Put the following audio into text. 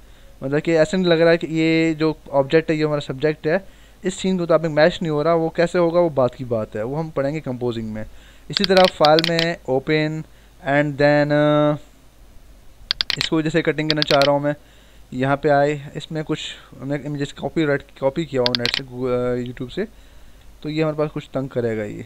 मतलब कि ऐसा नहीं लग रहा है कि ये जो ऑब्जेक्ट है ये हमारा सब्जेक्ट है, इस सीन के मुताबिक मैच नहीं हो रहा। वो कैसे होगा वो बात की बात है, वो हम पढ़ेंगे कंपोजिंग में। इसी तरह फाइल में ओपन एंड देन इसको जैसे कटिंग करना चाह रहा हूँ मैं, यहाँ पे आए, इसमें कुछ हमने इमेजेस कॉपी किया हुआ नेट से यूट्यूब से, तो ये हमारे पास कुछ तंग करेगा ये।